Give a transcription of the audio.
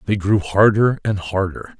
They grew harder and harder.